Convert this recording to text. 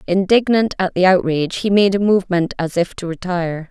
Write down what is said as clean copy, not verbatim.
Indignant at the outrage, he made a movement as if to retire.